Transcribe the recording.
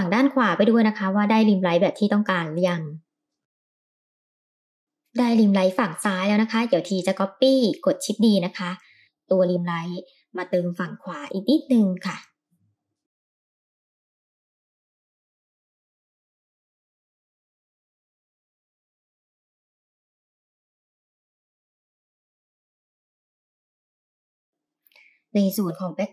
ฝั่งด้านขวาไปด้วยนะคะว่าได้ริมไลท์แบบที่ต้องการหรือยังได้ริมไลท์ฝั่งซ้ายแล้วนะคะเดี๋ยวทีจะ copy กด Shift D นะคะตัวริมไลท์มาเติมฝั่งขวาอีกนิดนึงค่ะในส่วนของ